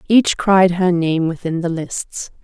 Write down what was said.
Each cried her name within the lists.